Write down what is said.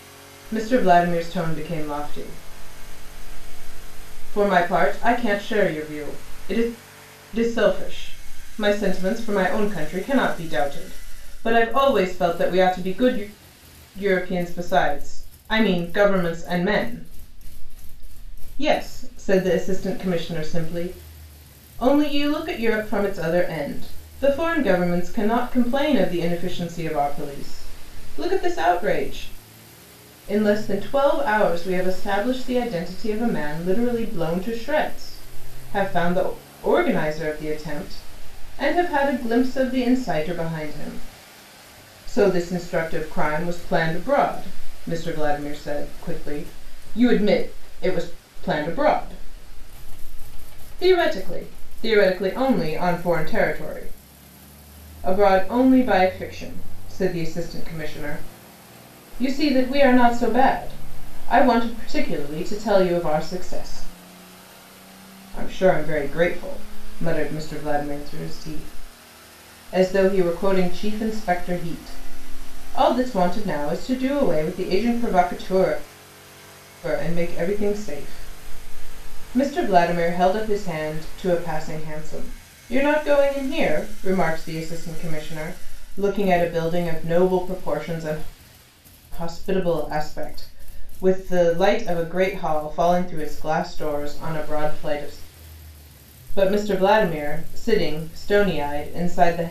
Mr. Vladimir's tone became lofty. For my part, I can't share your view. It is selfish. My sentiments for my own country cannot be doubted. But I've always felt that we ought to be good Europeans besides. I mean, governments and men. Yes, said the Assistant Commissioner simply. Only you look at Europe from its other end. The foreign governments cannot complain of the inefficiency of our police. Look at this outrage. In less than 12 hours we have established the identity of a man literally blown to shreds, have found the organizer of the attempt, and have had a glimpse of the inciter behind him. So this instructive crime was planned abroad, Mr. Vladimir said quickly. You admit it was planned abroad? Theoretically only on foreign territory. Abroad only by fiction, said the Assistant Commissioner. You see that we are not so bad. I wanted particularly to tell you of our success. I'm sure I'm very grateful, muttered Mr. Vladimir through his teeth, as though he were quoting Chief Inspector Heat. All that's wanted now is to do away with the agent provocateur and make everything safe. Mr. Vladimir held up his hand to a passing hansom. You're not going in here, remarked the Assistant Commissioner, looking at a building of noble proportions and hospitable aspect, with the light of a great hall falling through its glass doors on a broad flight of stairs. But Mr. Vladimir, sitting, stony-eyed, inside the